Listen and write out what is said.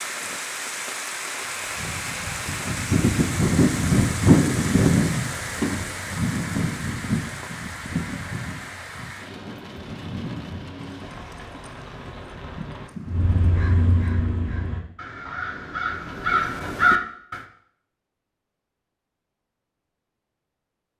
(no speech)